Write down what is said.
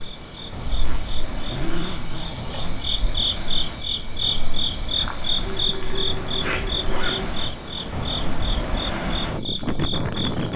(no speech)